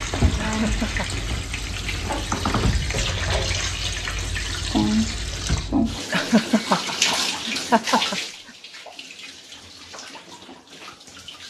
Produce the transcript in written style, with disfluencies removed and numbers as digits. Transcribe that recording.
(no speech)